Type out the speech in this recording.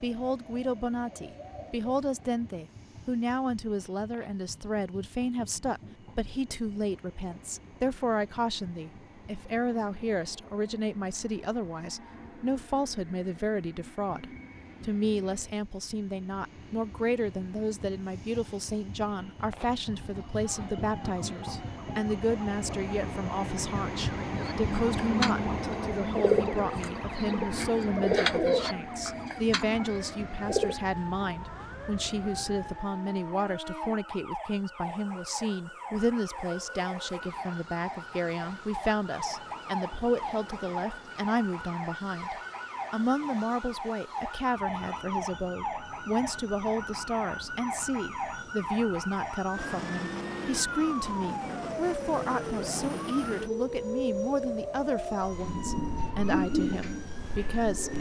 Behold Guido Bonatti, behold Asdente, who now unto his leather and his thread would fain have stuck, but he too late repents. Therefore I caution thee, if e'er thou hearest originate my city otherwise, no falsehood may the verity defraud. To me less ample seem they not, nor greater than those that in my beautiful St. John are fashioned for the place of the baptizers. And the good master yet from off his haunch deposed me not, till to the whole he brought me of him who so lamented with his shanks. The evangelist you pastors had in mind, when she who sitteth upon many waters to fornicate with kings by him was seen, within this place, down shaketh from the back of Geryon, we found us, and the poet held to the left, and I moved on behind. Among the marbles white a cavern had for his abode, whence to behold the stars, and see, the view was not cut off from him. He screamed to me, Wherefore art thou so eager to look at me more than the other foul ones? And I to him, Because